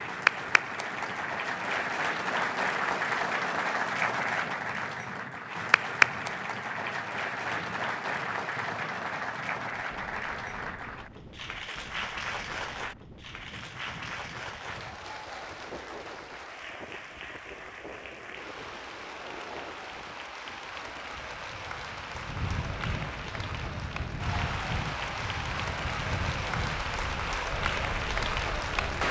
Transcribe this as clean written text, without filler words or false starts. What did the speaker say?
(no speech)